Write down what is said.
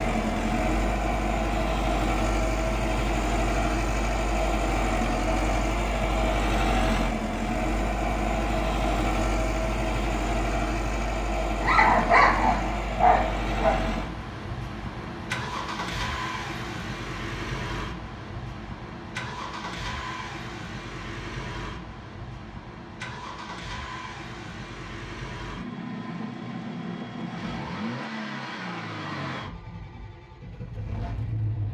(no speech)